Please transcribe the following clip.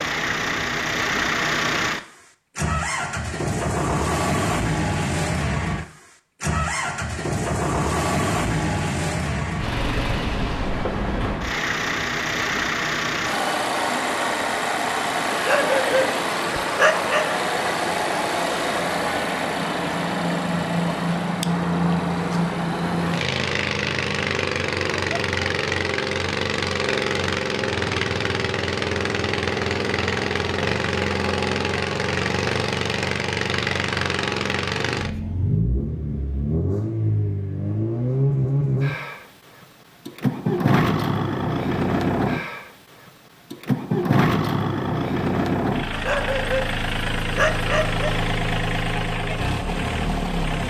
(no speech)